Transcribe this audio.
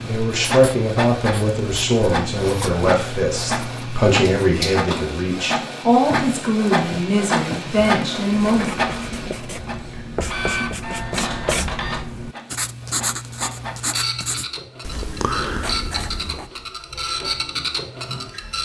They were striking without them with their swords and with their left fists, punching every head they could reach. All his gloom and misery vanished in a moment.